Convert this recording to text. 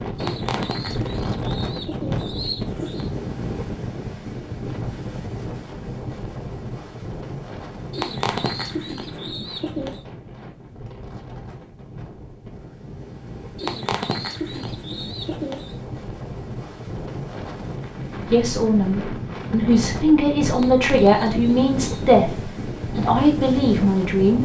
Yes or no? And whose finger is on the trigger and who means death. And I believe my dream